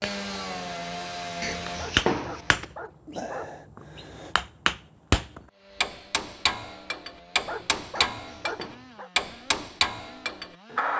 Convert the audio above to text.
(no speech)